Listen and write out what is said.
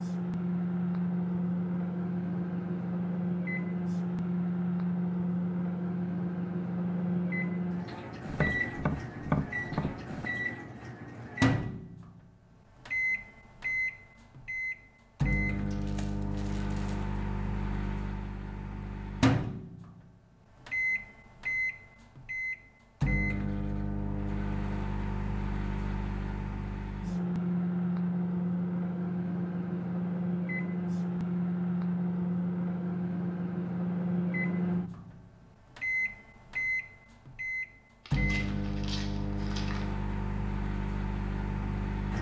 (no speech)